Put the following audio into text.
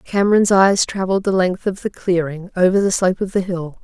Cameron's eyes travelled the length of the clearing, over the slope of the hill,